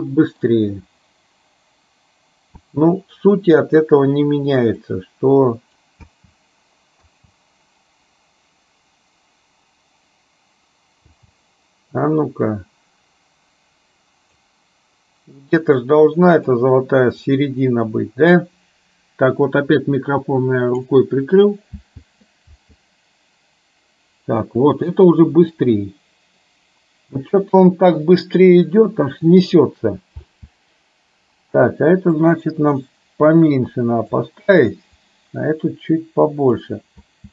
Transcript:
быстрее. Ну, в сути от этого не меняется, что а ну-ка. Где-то же должна эта золотая середина быть, да? Так, вот опять микрофон я рукой прикрыл. Так, вот, это уже быстрее. Что-то он так быстрее идет, аж несется. Так, а это значит нам поменьше надо поставить, а эту чуть побольше.